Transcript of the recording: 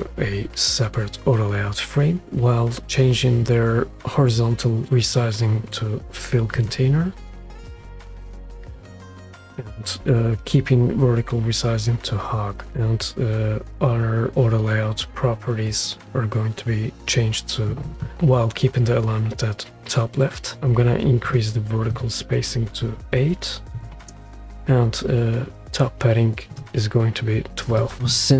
a separate auto layout frame while changing their horizontal resizing to fill container and keeping vertical resizing to hog, and our auto layout properties are going to be changed to, while keeping the alignment at top left, I'm gonna increase the vertical spacing to 8 and top padding is going to be 12.